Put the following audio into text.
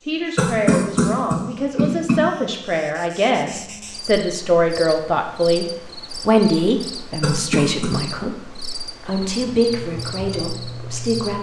Peter's prayer was wrong because it was a selfish prayer, I guess, said the story girl thoughtfully. Wendy, demonstrated Michael. I'm too big for a cradle. Still grab